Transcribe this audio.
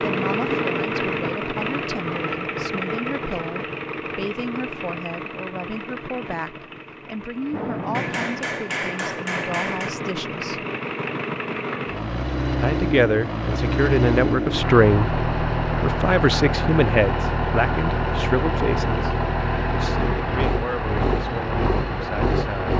Mamma Florence would wait upon her tenderly, smoothing her pillow, bathing her forehead, or rubbing her poor back, and bringing her all kinds of good things in the dollhouse dishes. Tied together and secured in a network of string were 5 or 6 human heads, blackened, shriveled faces, which seemed to grin horribly at this woman from side to side.